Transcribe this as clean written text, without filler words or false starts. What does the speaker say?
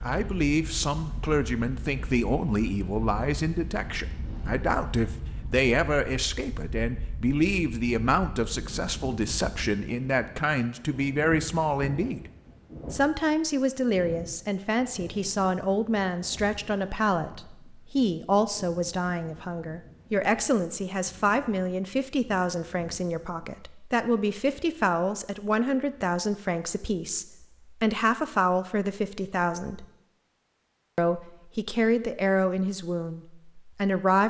I believe some clergymen think the only evil lies in detection. I doubt if they ever escape it, and believe the amount of successful deception in that kind to be very small indeed. Sometimes he was delirious and fancied he saw an old man stretched on a pallet. He also was dying of hunger. Your Excellency has 5,050,000 francs in your pocket. That will be 50 fowls at 100,000 francs apiece, and half a fowl for the 50,000. He carried the arrow in his wound, and arrived